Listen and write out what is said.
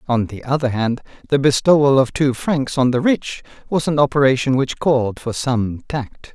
On the other hand, the bestowal of 2 francs on the rich was an operation which called for some tact.